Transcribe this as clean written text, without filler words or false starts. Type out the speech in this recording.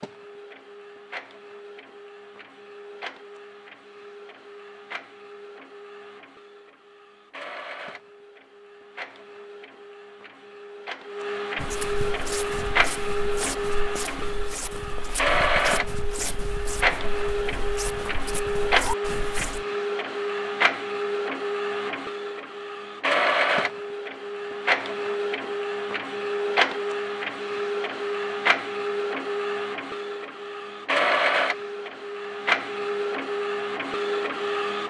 (no speech)